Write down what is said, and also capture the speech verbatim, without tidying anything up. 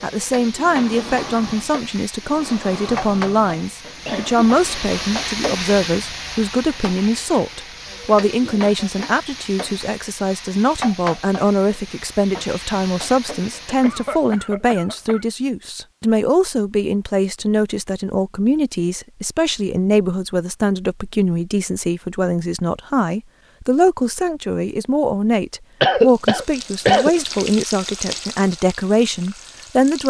At the same time, the effect on consumption is to concentrate it upon the lines, which are most patent to the observers whose good opinion is sought, while the inclinations and aptitudes whose exercise does not involve an honorific expenditure of time or substance tends to fall into abeyance through disuse. It may also be in place to notice that in all communities, especially in neighbourhoods where the standard of pecuniary decency for dwellings is not high, the local sanctuary is more ornate, more conspicuously wasteful in its architecture and decoration than the dwelling